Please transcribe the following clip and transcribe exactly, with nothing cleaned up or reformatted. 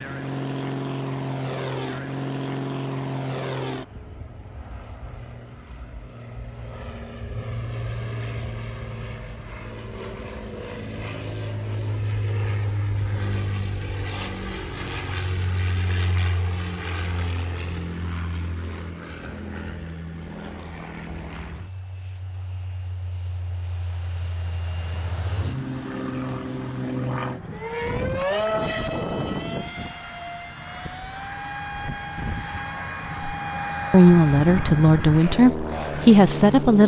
Bringing a letter to Lord de Winter, he has set up a little